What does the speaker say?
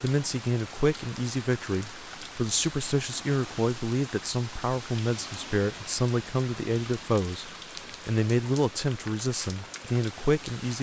The Mincy gained a quick and easy victory, for the superstitious Iroquois believed that some powerful medicine spirit had suddenly come to the aid of their foes, and they made little attempt to resist them.